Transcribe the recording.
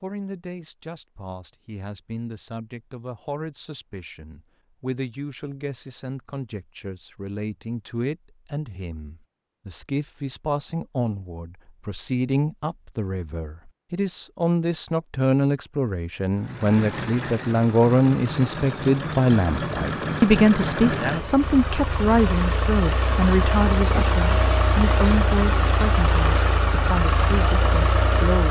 for in the days just past he has been the subject of a horrid suspicion, with the usual guesses and conjectures relating to it and him. The skiff is passing onward, proceeding up the river. It is on this nocturnal exploration, when the cliff at Llangorren is inspected by lamplight. He began to speak. Something kept rising in his throat and retarded his utterance, and his own voice frightened him. It sounded so distant, low,